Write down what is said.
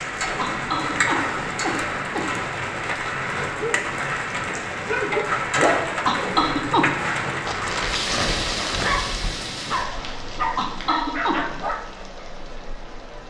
(no speech)